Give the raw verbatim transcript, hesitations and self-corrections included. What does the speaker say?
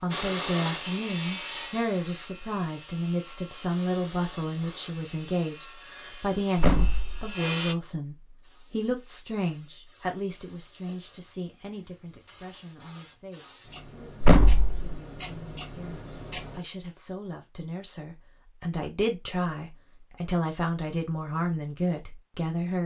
On Thursday afternoon Mary was surprised, in the midst of some little bustle in which she was engaged, by the entrance of Will Wilson. He looked strange, at least it was strange to see any different expression on his face to his usual joyous homely appearance. "I should have so loved to nurse her, and I did try, until I found I did more harm than good," gathered her